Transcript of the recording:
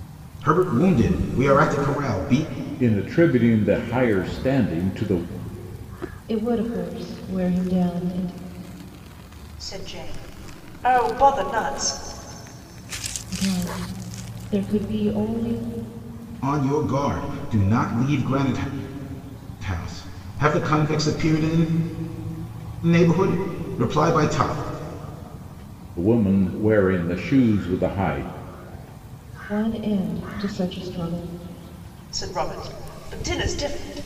Herbert wounded. We are at the corral. In attributing the higher standing to the... It would, of course, wear him down, said Jane. Oh, bother nuts. No, there could be only... On your guard. Do not leave Granite House. Have the convicts appeared in the neighborhood? Reply by top. The woman wearing the shoes with the hide. One end to such a struggle, said Robert. But dinner's different.